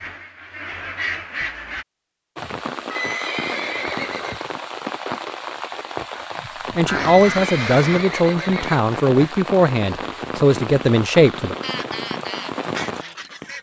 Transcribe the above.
And she always has a dozen of the children from town for a week beforehand, so as to get them in shape for the